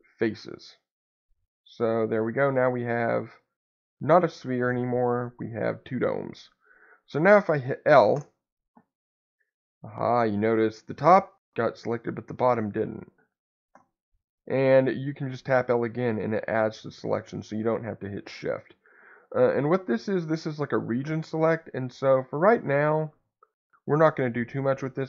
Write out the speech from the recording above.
faces. So there we go. Now we have not a sphere anymore. We have 2 domes. So now if I hit L, you notice the top got selected, but the bottom didn't. And you can just tap L again, and it adds the selection, so you don't have to hit Shift. And what this is like a region select. And so for right now, we're not going to do too much with this.